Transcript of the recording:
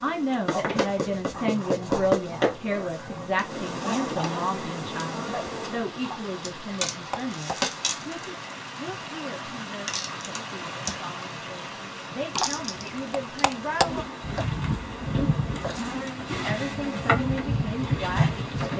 I know that had I been a sanguine, brilliant, careless, exacting, handsome, romping child, though equally dependent and friendly, look here, Peter, they tell me that you've been playing right along. Everything suddenly became black.